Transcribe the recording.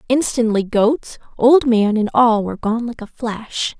Instantly goats, old man, and all were gone like a flash.